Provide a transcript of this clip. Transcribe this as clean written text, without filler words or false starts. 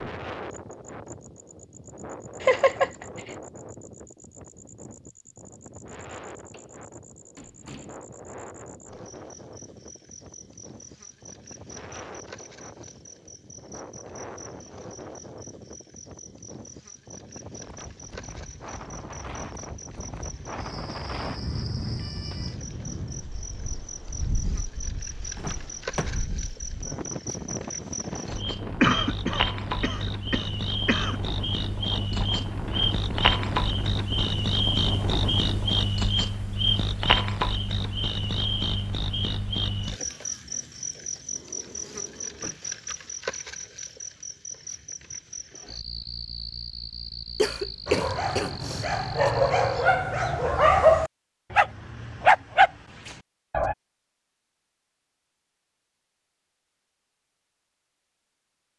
(no speech)